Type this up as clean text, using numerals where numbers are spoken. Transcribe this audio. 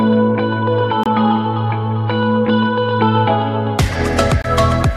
(no speech)